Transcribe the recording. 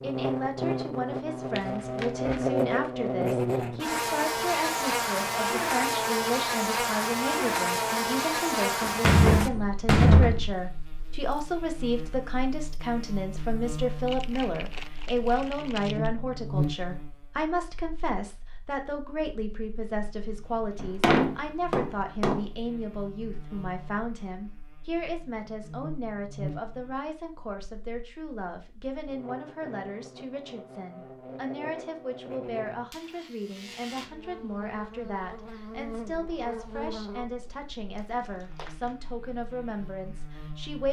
In a letter to one of his friends, written soon after this, he described her as mistress of the French, English, and Italian languages, and even conversant with Greek and Latin literature. She also received the kindest countenance from Mr. Philip Miller, a well-known writer on horticulture. I must confess that though greatly prepossessed of his qualities, I never thought him the amiable youth whom I found him. Here is Metta's own narrative of the rise and course of their true love, given in one of her letters to Richardson, a narrative which will bear 100 readings and 100 more after that, and still be as fresh and as touching as ever, some token of remembrance. She